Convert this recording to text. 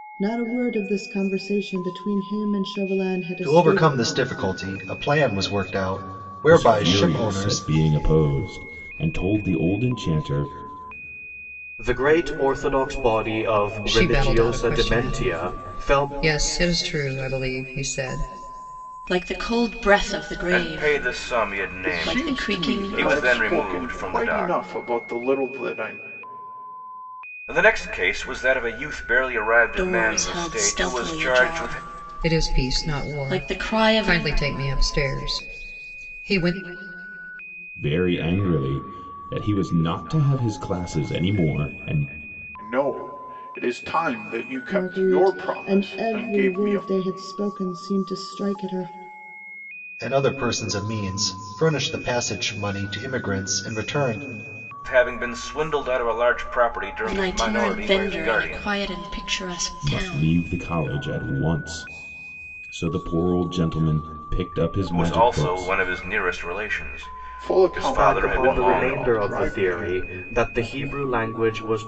Not a word of this conversation between him and Chauvelin had escaped. To overcome this difficulty, a plan was worked out, whereby shipowners, being opposed, and told the old enchanter, the great orthodox body of Religiosa Dementia felt... Yes, it is true, I believe, he said. Like the cold breath of the grave. And paid the sum he had named. Like the creaking... He was then removed from the dock. Enough about the little that I... The next case was that of a youth barely arrived at man's estate who was charged with... It is peace, not war. Like the cry of... Kindly take me upstairs. He went... very angrily that he was not to have his classes anymore, and... No, it is time that you kept your promise and every word they had spoken seemed to strike at her. And other persons of means furnished the passage money to immigrants in return. Having been swindled out of a large property during his minority by his guardian. A quiet and picturesque town. Must leave the college at once. So the poor old gentleman picked up his magic books. Was also one of his nearest relations. His father had been the remainder of the theory that the Hebrew language was